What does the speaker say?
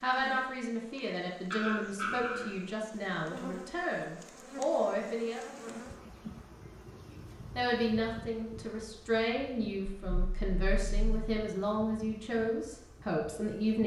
Have I not reason to fear that if the gentleman who spoke to you just now were to return, or if any other, there would be nothing to restrain you from conversing with him as long as you chose? Hopes in the evening.